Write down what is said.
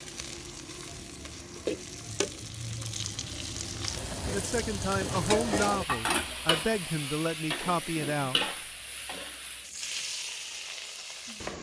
The second time, a whole novel. I begged him to let me copy it out.